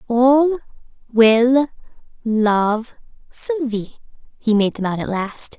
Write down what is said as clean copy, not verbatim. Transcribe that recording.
All will love Sylvie, he made them out at last.